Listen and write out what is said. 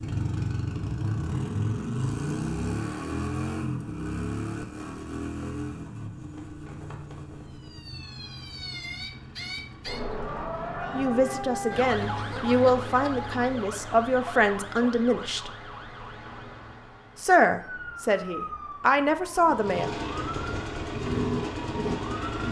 You visit us again, you will find the kindness of your friends undiminished. Sir, said he, I never saw the man.